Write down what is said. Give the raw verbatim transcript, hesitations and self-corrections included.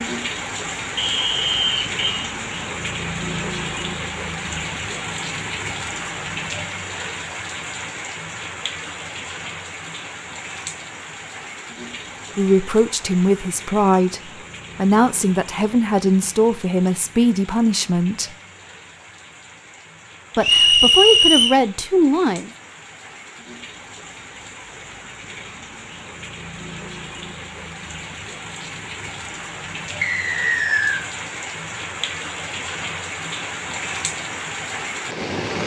He reproached him with his pride, announcing that heaven had in store for him a speedy punishment. But before he could have read two lines,